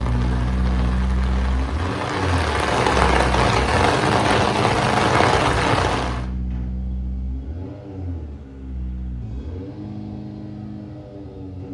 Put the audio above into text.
(no speech)